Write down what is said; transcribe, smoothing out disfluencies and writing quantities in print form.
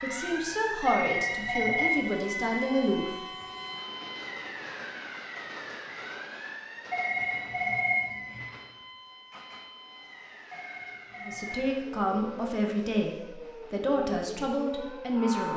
It seemed so horrid to feel everybody standing aloof. The satiric calm of every day. The daughters troubled and miserable.